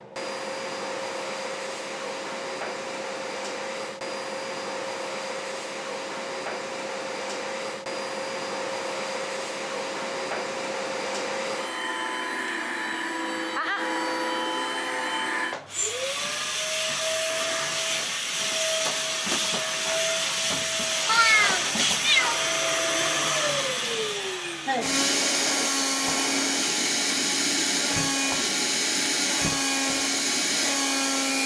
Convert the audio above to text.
(no speech)